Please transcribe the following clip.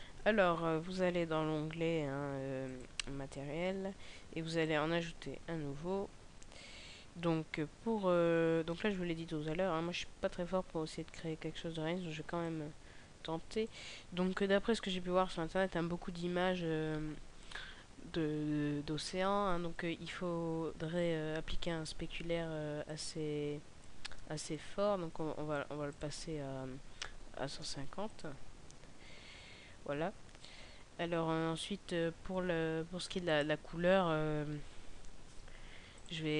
Alors, vous allez dans l'onglet matériel et vous allez en ajouter un nouveau. Donc donc là je vous l'ai dit tout à l'heure, moi je suis pas très fort pour essayer de créer quelque chose de rien, donc je vais quand même tenter. Donc d'après ce que j'ai pu voir sur internet, beaucoup d'images d'océan, donc il faudrait appliquer un spéculaire assez fort, donc on va le passer à 150. Voilà. Alors ensuite pour ce qui est de la couleur, je vais